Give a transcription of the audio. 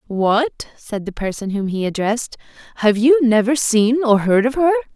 "What?" said the person whom he addressed. "Have you never seen or heard of her?"